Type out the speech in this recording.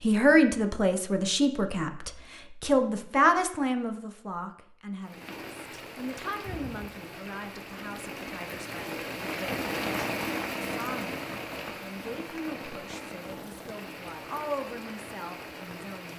He hurried to the place where the sheep were kept, killed the fattest lamb of the flock, and had a feast. When the tiger and the monkey arrived at the house of the tiger's friend, they saw him and gave him a push so that he spilled blood all over himself and his own